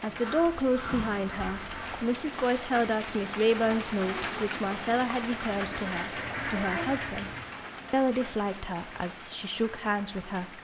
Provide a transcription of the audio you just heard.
As the door closed behind her, Mrs. Boyce held out Miss Raeburn's note, which Marcella had returned to her husband. Marcella disliked her as she shook hands with her.